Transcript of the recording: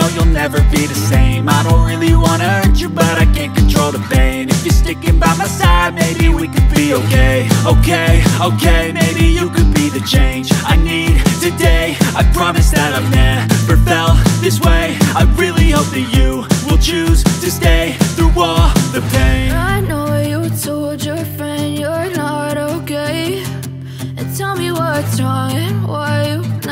you'll never be the same. I don't really wanna hurt you, but I can't control the pain. If you're sticking by my side, maybe we could be okay. Okay, maybe you could be the change I need today. I promise that I've never felt this way. I really hope that you will choose to stay through all the pain. I know you told your friend you're not okay, and tell me what's wrong and why you